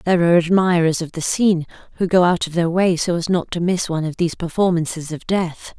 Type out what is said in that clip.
There are admirers of the scene who go out of their way so as not to miss one of these performances of death.